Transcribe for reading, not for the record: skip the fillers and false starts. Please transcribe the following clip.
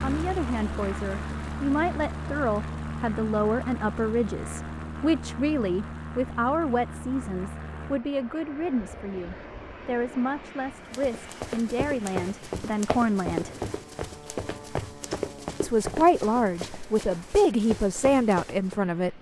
On the other hand, Poyser, you might let Thurl have the lower and upper ridges, which really, with our wet seasons, would be a good riddance for you. There is much less risk in dairyland than cornland. This was quite large, with a big heap of sand out in front of it.